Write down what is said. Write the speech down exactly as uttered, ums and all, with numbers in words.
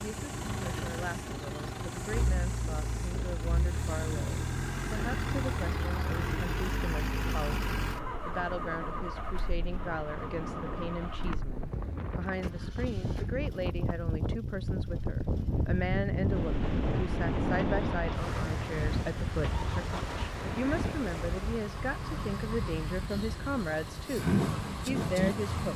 The assistant commissioner laughed a little, but the great man's thoughts seemed to have wandered far away, perhaps to the question of his country's domestic policy, the battleground of his crusading valor against the Paynim cheesemen. Behind the screen, the great lady had only two persons with her, a man and a woman, who sat side by side on armchairs at the foot of her couch. You must remember that he has got to think of the danger from his comrades, too. He's there at his post,